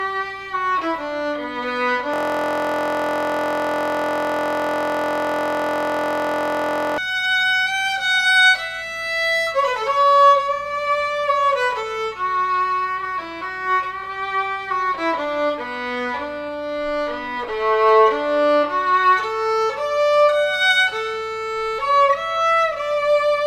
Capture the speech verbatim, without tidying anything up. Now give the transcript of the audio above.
(no speech)